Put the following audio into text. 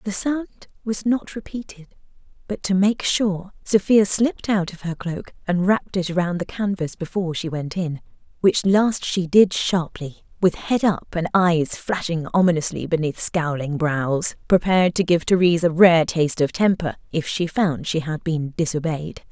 The sound was not repeated, but to make sure, Sophia slipped out of her cloak and wrapped it around the canvas before she went in, which last she did sharply, with head up and eyes flashing ominously beneath scowling brows, prepared to give Therese a rare taste of temper if she found she had been disobeyed.